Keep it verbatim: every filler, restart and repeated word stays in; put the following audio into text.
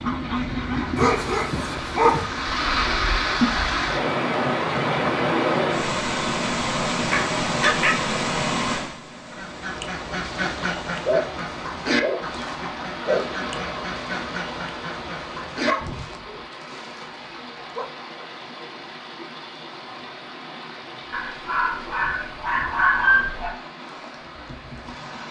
(no speech)